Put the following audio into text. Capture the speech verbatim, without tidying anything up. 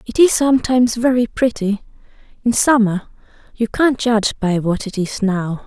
It is sometimes very pretty. In summer, you can't judge by what it is now.